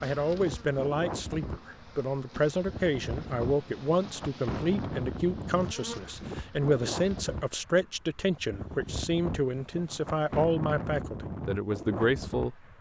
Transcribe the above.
I had always been a light sleeper, but on the present occasion I woke at once to complete and acute consciousness, and with a sense of stretched attention which seemed to intensify all my faculty. That it was the graceful,